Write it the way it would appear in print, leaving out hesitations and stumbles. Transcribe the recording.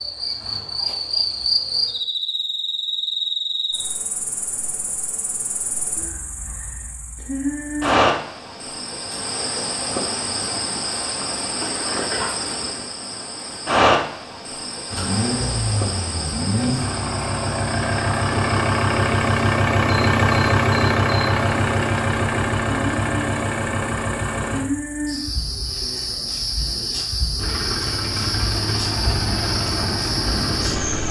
(no speech)